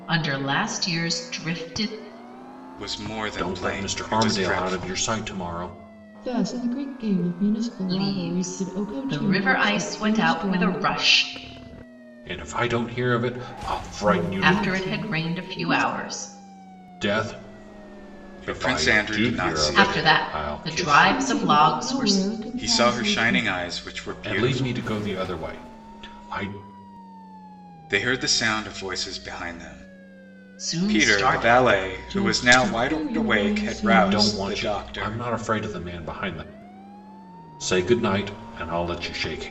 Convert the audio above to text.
under last year's drifted was more than plain. Don't let Mr. Armadale out of your sight tomorrow. Thus, in the great game of municipal rivalries, the river ice went out with a rush. And if I don't hear of it, I'll frighten you. After it had rained a few hours. Death? But Prince Andrew did not see it. After that, the drives of logs were... He saw her shining eyes, which were beautiful. And lead me to go the other way. They heard the sound of voices behind them. Soon Peter, the valet, who was now wide awake, had roused the doctor. I'm not afraid of the man behind them. Say good night, and I'll let you shake.